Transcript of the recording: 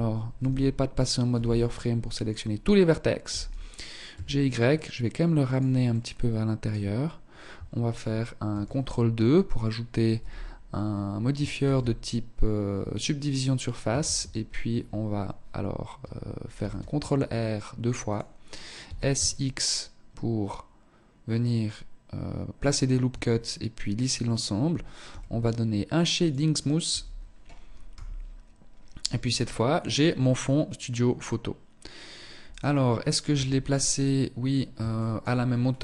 Alors, n'oubliez pas de passer en mode wireframe pour sélectionner tous les vertex. GY, je vais quand même le ramener un petit peu vers l'intérieur. On va faire un CTRL 2 pour ajouter un modifieur de type subdivision de surface, et puis on va alors faire un CTRL R 2 fois, SX pour venir placer des loop cuts et puis lisser l'ensemble. On va donner un shading smooth, et puis cette fois j'ai mon fond studio photo. Alors, est-ce que je l'ai placé, oui, à la même hauteur?